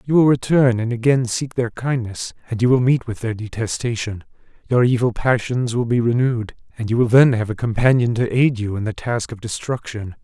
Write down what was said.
You will return and again seek their kindness, and you will meet with their detestation. Your evil passions will be renewed, and you will then have a companion to aid you in the task of destruction.